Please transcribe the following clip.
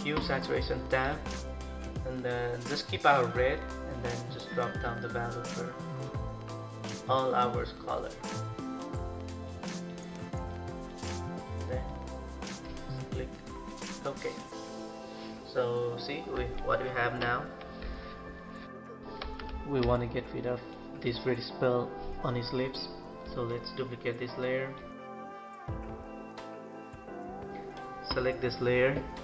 hue saturation tab, and then just keep our red, and then just drop down the value for all our color. Then just click OK. So see what we have now. We want to get rid of this red spell on his lips, so let's duplicate this layer, select this layer,